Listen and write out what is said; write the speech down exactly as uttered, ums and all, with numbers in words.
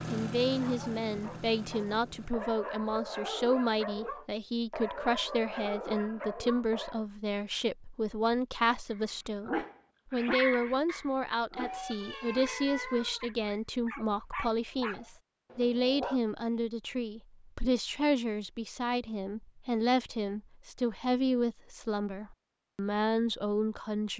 In vain his men begged him not to provoke a monster so mighty that he could crush their heads and the timbers of their ship with one cast of a stone. When they were once more out at sea, Odysseus wished again to mock Polyphemus. They laid him under the tree, put his treasures beside him, and left him, still heavy with slumber. "Man's own country!"